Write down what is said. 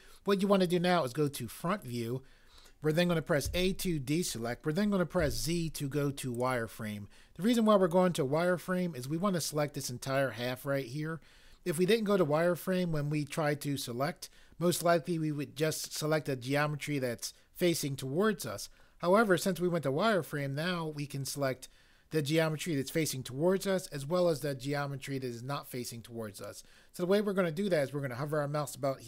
What you want to do now is go to front view. We're then going to press A to deselect. We're then going to press Z to go to wireframe. The reason why we're going to wireframe is we want to select this entire half right here. If we didn't go to wireframe when we try to select, most likely we would just select a geometry that's facing towards us. However, since we went to wireframe, now we can select the geometry that's facing towards us as well as the geometry that is not facing towards us. So the way we're going to do that is we're going to hover our mouse about